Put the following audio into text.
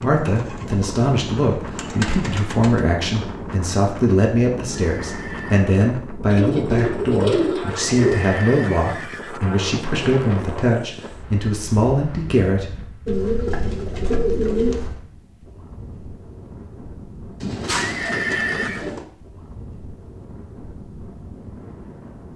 Martha, with an astonished look, repeated her former action, then softly led me up the stairs, and then, by a little back door, which seemed to have no lock, and which she pushed open with a touch, into a small empty garret.